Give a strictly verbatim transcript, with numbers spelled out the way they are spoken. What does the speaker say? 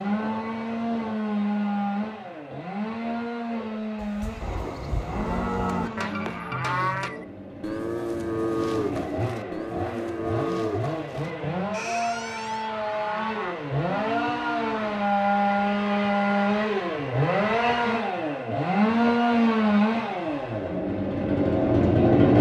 (no speech)